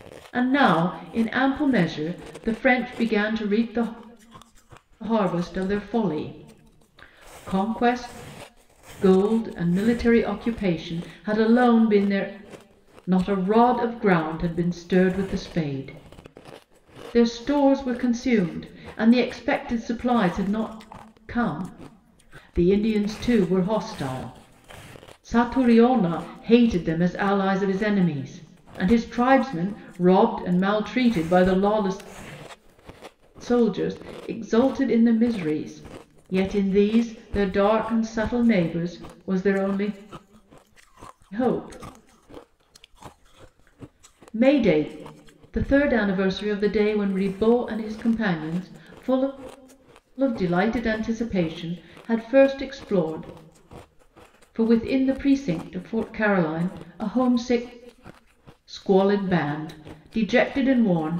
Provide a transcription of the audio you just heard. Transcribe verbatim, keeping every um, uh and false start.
And now, in ample measure, the French began to reap the harvest of their folly. Conquest, gold, and military occupation had alone been their... Not a rod of ground had been stirred with the spade. Their stores were consumed, and the expected supplies had not come. The Indians, too, were hostile. Satouriona hated them as allies of his enemies, and his tribesmen, robbed and maltreated by the lawless soldiers, exulted in their miseries. Yet in these, their dark and subtle neighbours, was their only hope. May Day, the third anniversary of the day when Ribault and his companions, full of, full of delighted anticipation, had first explored, for within the precinct of Fort Caroline, a homesick, squalid band, dejected and worn,